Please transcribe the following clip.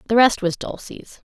The rest was Dulcie's.